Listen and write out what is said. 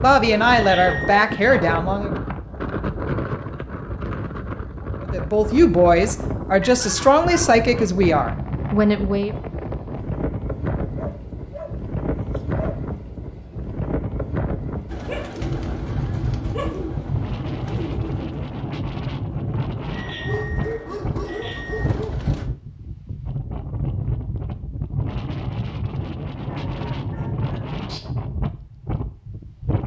Bobby and I let our back hair down long ago. That both you boys are just as strongly psychic as we are. When it wait.